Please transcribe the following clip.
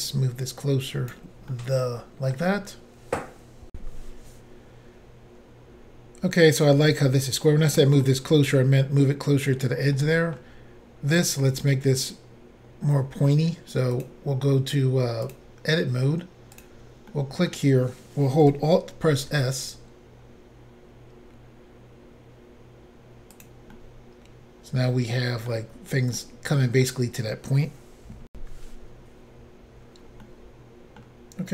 Let's move this closer, like that. Okay, so I like how this is square. When I said move this closer, I meant move it closer to the edge there. Let's make this more pointy. So we'll go to edit mode. We'll click here. We'll hold Alt, press S. So now we have like things coming basically to that point.